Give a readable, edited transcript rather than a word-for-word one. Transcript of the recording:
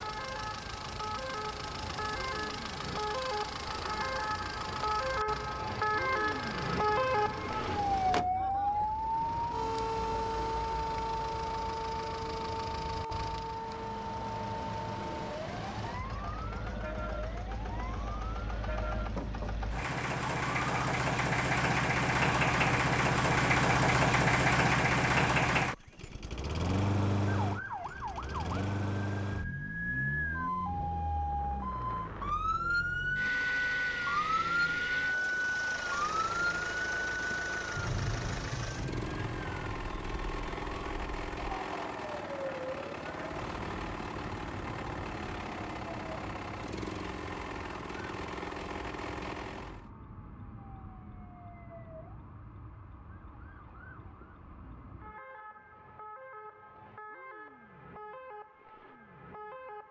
(no speech)